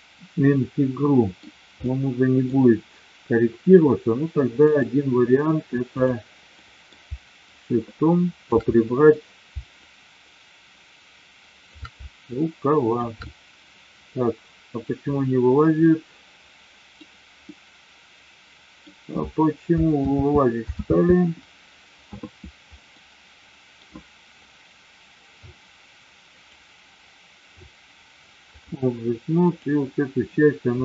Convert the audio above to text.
n-игру, он уже не будет корректироваться. Ну тогда один вариант — это шифтом поприбрать рукава. Так, а почему не вылазит? А почему вылазить стали? Object Mode, и вот эту часть она